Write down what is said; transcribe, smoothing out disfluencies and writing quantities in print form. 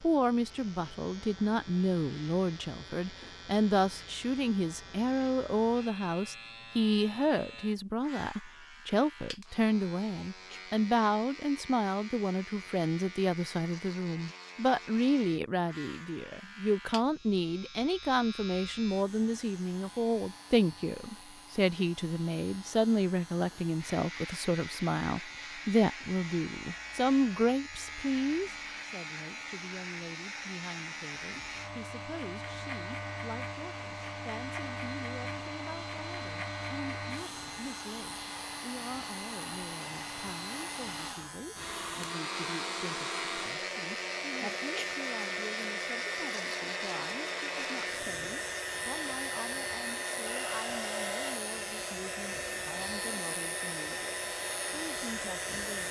Poor Mr. Buttle did not know Lord Chelford, and thus shooting his arrow o'er the house, he hurt his brother. Chelford turned away, and bowed and smiled to one or two friends at the other side of the room. "But really, Raddie, dear, you can't need any confirmation more than this evening affords." "Thank you," said he to the maid, suddenly recollecting himself with a sort of smile. "That will do." "Some grapes, please," said Lake to the young lady behind the table. He supposed she, like Dorcas, fancied he knew everything about the matter. "And look, Miss Lake, we are all more or less kind for receivers, at least to the extent of success. You have any clear idea when the subject matter is gone, which is not so. On my honor and soul, I know no more of this movement than the mothers and you. Please, Captain,